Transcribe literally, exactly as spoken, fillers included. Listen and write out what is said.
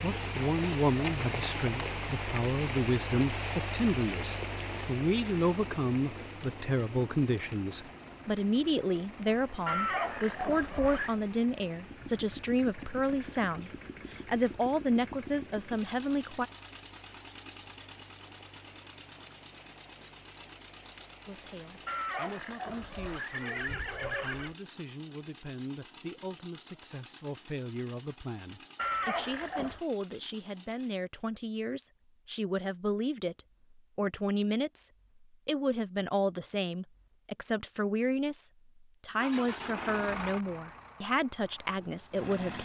What one woman had the strength, the power, the wisdom, the tenderness to meet and overcome the terrible conditions. But immediately thereupon was poured forth on the dim air such a stream of pearly sounds, as if all the necklaces of some heavenly choir was hailed. I must not conceal from you that upon your decision will depend the ultimate success or failure of the plan. If she had been told that she had been there twenty years, she would have believed it. Or twenty minutes, it would have been all the same. Except for weariness, time was for her no more. If he had touched Agnes, it would have